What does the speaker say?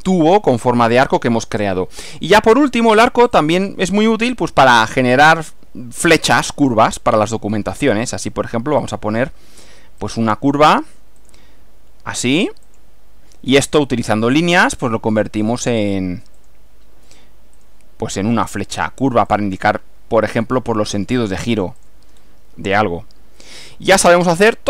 tubo con forma de arco que hemos creado. Y ya por último, el arco también es muy útil pues para generar flechas, curvas para las documentaciones. Así, por ejemplo, vamos a poner pues una curva así, y esto utilizando líneas pues lo convertimos en pues en una flecha curva para indicar, por ejemplo, por los sentidos de giro de algo. Ya sabemos hacer todo